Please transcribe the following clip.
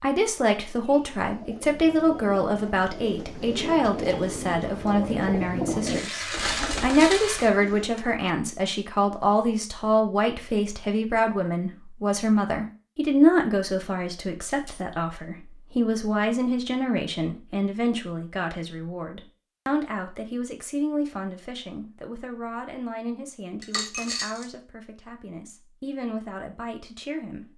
I disliked the whole tribe, except a little girl of about 8, a child, it was said, of one of the unmarried sisters. I never discovered which of her aunts, as she called all these tall, white-faced, heavy-browed women, was her mother. He did not go so far as to accept that offer. He was wise in his generation, and eventually got his reward. Found out that he was exceedingly fond of fishing, that with a rod and line in his hand he would spend hours of perfect happiness, even without a bite to cheer him.